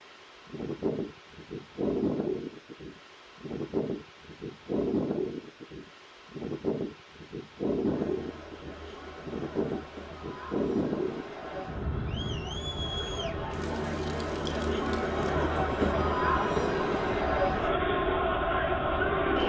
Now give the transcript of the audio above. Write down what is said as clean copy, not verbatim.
(no speech)